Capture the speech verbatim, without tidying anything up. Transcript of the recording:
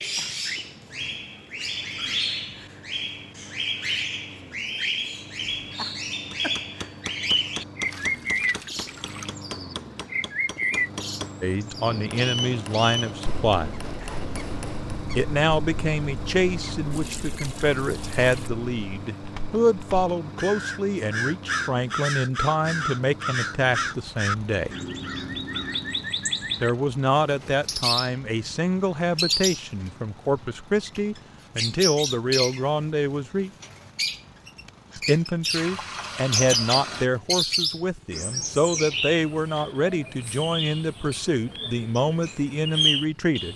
On the enemy's line of supply. It now became a chase in which the Confederates had the lead. Hood followed closely and reached Franklin in time to make an attack the same day. There was not at that time a single habitation from Corpus Christi until the Rio Grande was reached. Infantry and had not their horses with them, so that they were not ready to join in the pursuit the moment the enemy retreated.